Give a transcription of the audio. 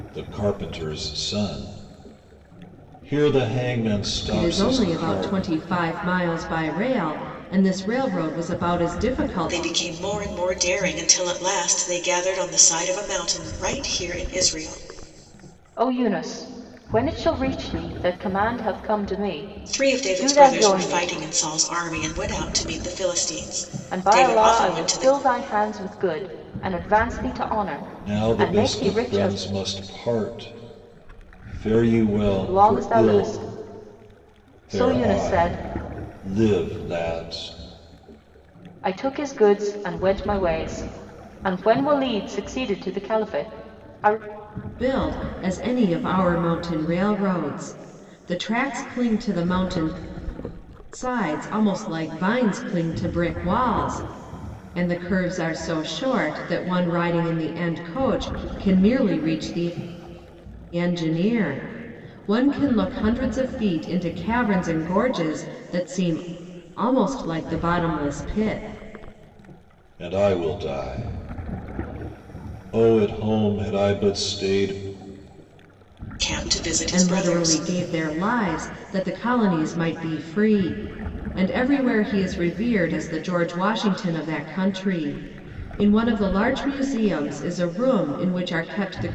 the carpenter's son. Hear the hangman stops. It is only about 25 miles by rail, and this railroad was about as difficult. They became more and more daring until at last they gathered on the side of a mountain right here in Israel. O Eunice, when it shall reach me that command hath come to me, 3 of David's brothers were fighting in Saul's army and went out to meet the Philistines. And by Allah I will fill thy hands with good, and advance thee to honor, now the and make thee rich. Friends must part. Fare you well, long as thou livest. So Eunice said, live, lads. I took his goods and went my ways. And when Walid succeeded to the caliphate, I built as any of our mountain railroads. The tracks cling to the mountain sides almost like vines cling to brick walls, and the curves are so short that one riding in the end coach can merely reach the engineer. One can look hundreds of feet into caverns and gorges that seem almost like the bottomless pit. And I will die. Oh, at home had I but stayed. Camp to visit his brothers. And literally gave their lives that the colonies might be free. And everywhere he is revered as the George Washington of that country. In one of the large museums is a room in which are kept the